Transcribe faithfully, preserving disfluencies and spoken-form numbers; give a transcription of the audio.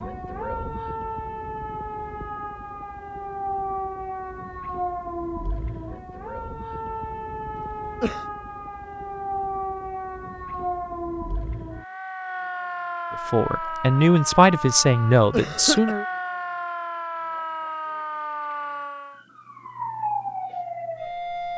Withrow. Withrow. Before, and knew in spite of his saying no that sooner...